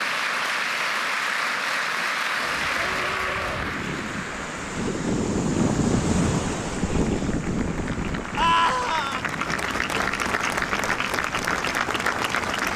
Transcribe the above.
(no speech)